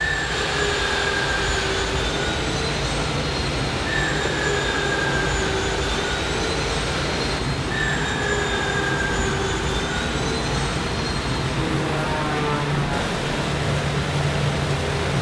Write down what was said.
(no speech)